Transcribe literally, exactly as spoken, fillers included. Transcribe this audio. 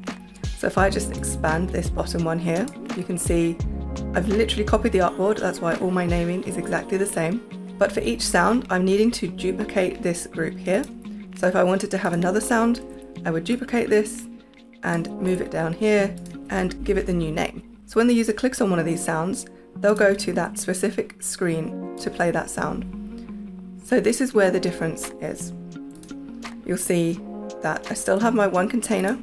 So if I just expand this bottom one here, you can see I've literally copied the artboard, that's why all my naming is exactly the same. But for each sound, I'm needing to duplicate this group here. So if I wanted to have another sound, I would duplicate this and move it down here and give it the new name. So when the user clicks on one of these sounds, they'll go to that specific screen to play that sound. So this is where the difference is. You'll see that I still have my one container,